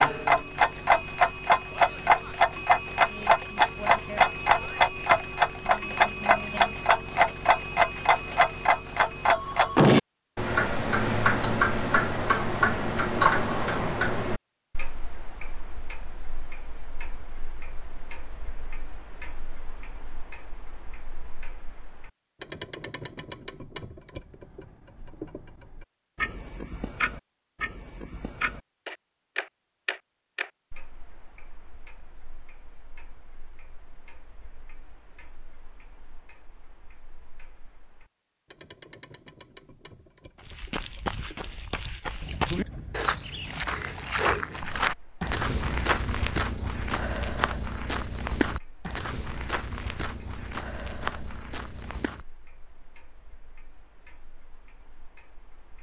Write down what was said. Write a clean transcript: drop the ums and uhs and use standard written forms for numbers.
(no speech)